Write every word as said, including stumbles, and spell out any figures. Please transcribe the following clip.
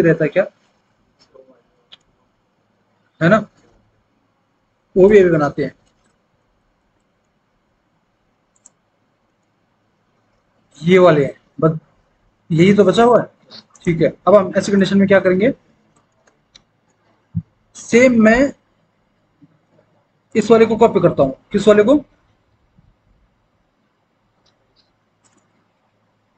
रहता क्या है ना, वो भी अभी बनाते हैं। ये वाले हैं बस, यही तो बचा हुआ है। ठीक है, अब हम ऐसी कंडीशन में क्या करेंगे, सेम मैं इस वाले को कॉपी करता हूं। किस वाले को,